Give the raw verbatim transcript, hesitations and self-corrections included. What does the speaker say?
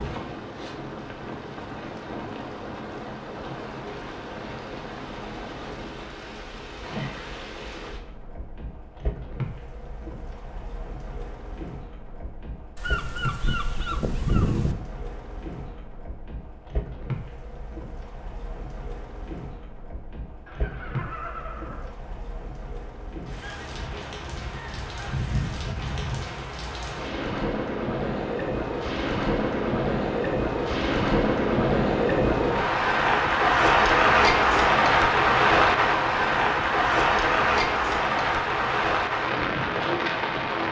(no speech)